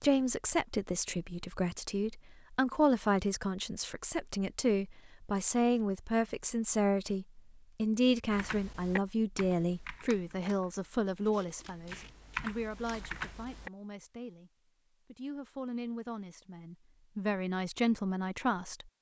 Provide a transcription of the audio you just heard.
James accepted this tribute of gratitude, and qualified his conscience for accepting it too, by saying with perfect sincerity, "Indeed, Catherine, I love you dearly. True, the hills are full of lawless fellows, and we are obliged to fight them almost daily. But you have fallen in with honest men, very nice gentlemen, I trust.